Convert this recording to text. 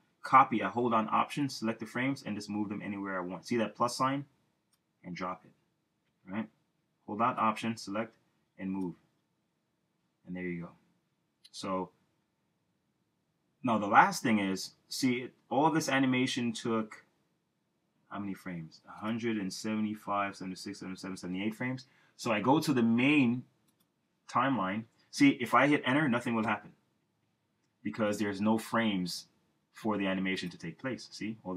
copy, I hold on Option, select the frames, and just move them anywhere I want. See that plus sign? And drop it. Right? Hold on Option, select, and move. And there you go. So now the last thing is, see, all this animation took how many frames? 175, 76, 77, 78 frames. So I go to the main timeline. See, if I hit enter, nothing will happen because there's no frames for the animation to take place. See?